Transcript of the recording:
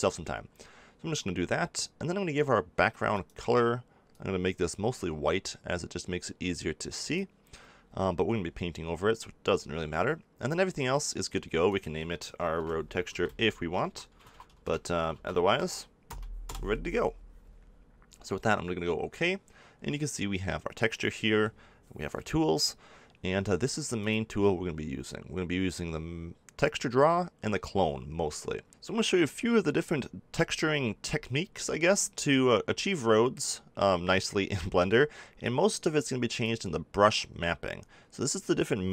itself some time. So I'm just going to do that, and then I'm going to give our background color, I'm going to make this mostly white as it just makes it easier to see. But we're going to be painting over it, so it doesn't really matter. And then everything else is good to go. We can name it our road texture if we want, but otherwise, we're ready to go. So with that, I'm going to go OK, and you can see we have our texture here, we have our tools, and this is the main tool we're going to be using. We're going to be using the texture draw and the clone mostly. So I'm going to show you a few of the different texturing techniques, I guess, to achieve roads nicely in Blender, and most of it's going to be changed in the brush mapping. So this is the different